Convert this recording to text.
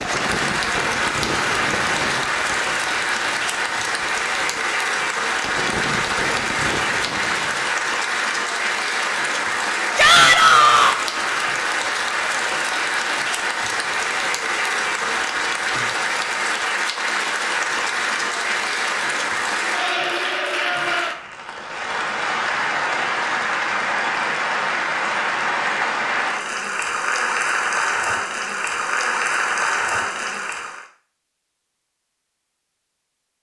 (no speech)